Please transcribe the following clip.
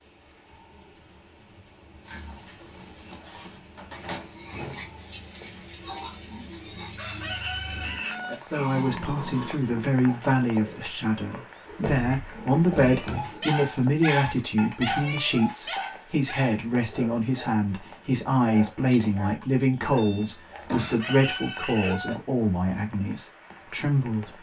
Though I was passing through the very valley of the shadow, there, on the bed, in the familiar attitude between the sheets, his head resting on his hand, his eyes blazing like living coals, was the dreadful cause of all my agonies. Trembled